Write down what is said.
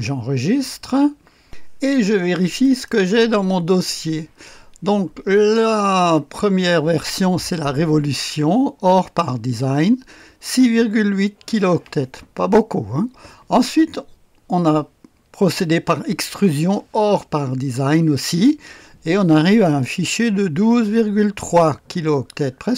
J'enregistre et je vérifie ce que j'ai dans mon dossier. Donc la première version, c'est la Révolution, or par design, 6,8 kilooctets, pas beaucoup, hein. Ensuite, on a procédé par extrusion, or par design aussi, et on arrive à un fichier de 12,3 kilooctets, presque